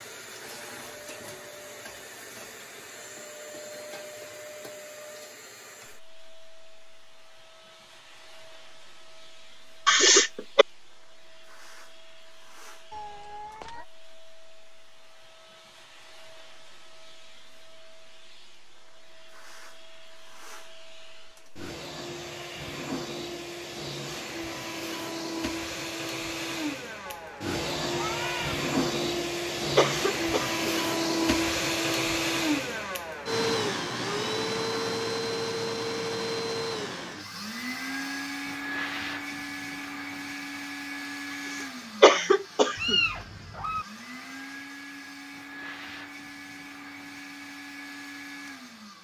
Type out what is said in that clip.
(no speech)